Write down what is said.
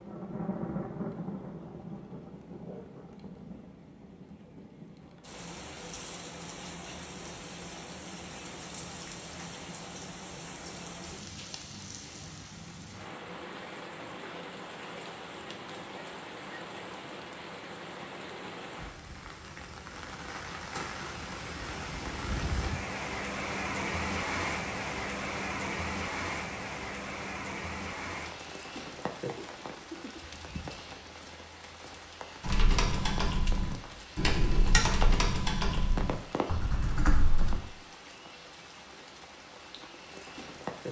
(no speech)